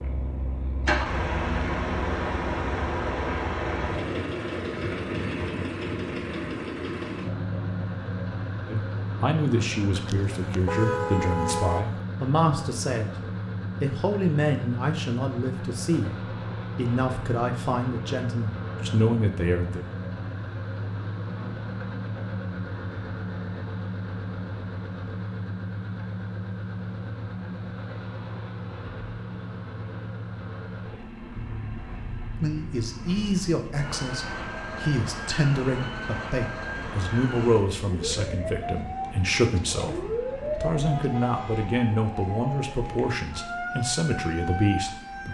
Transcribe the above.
I knew that she was Piers the Future, the German spy. The master said, "A holy man I shall not live to see. Enough could I find the gentleman." Just knowing that they are there. Is easy of access. He is tendering the bait. As Numa rose from his second victim and shook himself, Tarzan could not but again note the wondrous proportions and symmetry of the beast.